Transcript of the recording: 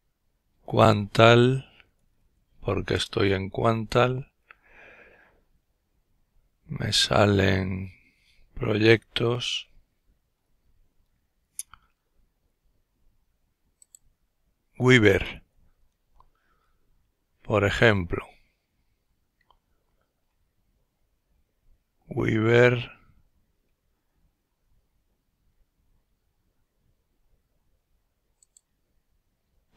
Quantal, porque estoy en Quantal. Me salen proyectos. Weaver, por ejemplo. Weaver.